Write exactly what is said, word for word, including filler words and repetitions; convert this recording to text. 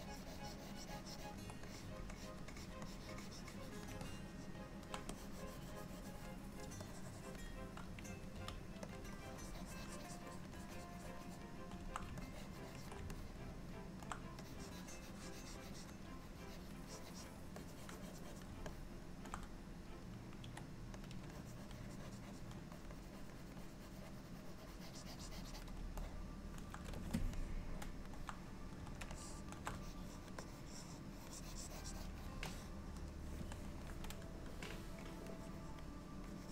(no speech)